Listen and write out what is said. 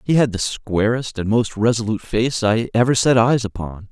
He had the squarest and most resolute face I ever set eyes upon.